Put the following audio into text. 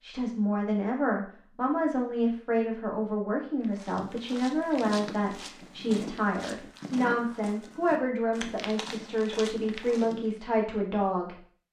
She does more than ever. Mama is only afraid of her overworking herself, but she never allows that she is tired. Nonsense. Whoever dreamt that my sisters were to be 3 monkeys tied to a dog?